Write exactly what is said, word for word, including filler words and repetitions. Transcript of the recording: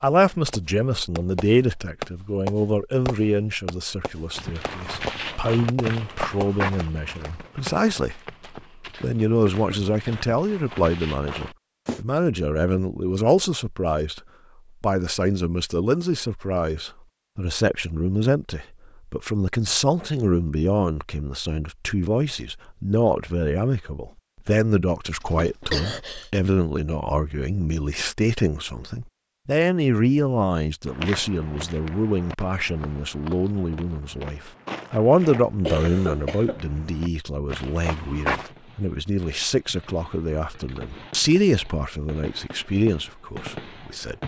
I left Mister Jemison and the day detective going over every inch of the circular staircase, pounding, probing and measuring. "Precisely. Then you know as much as I can tell you," replied the manager. The manager evidently was also surprised, by the signs of Mister Lindsay's surprise. The reception room was empty, but from the consulting room beyond came the sound of two voices, not very amicable. Then the doctor's quiet tone, evidently not arguing, merely stating something. Then he realised that Lucien was the ruling passion in this lonely woman's life. I wandered up and down and about Dundee till I was leg-weary, and it was nearly six o'clock in the afternoon. A serious part of the night's experience, of course, we said.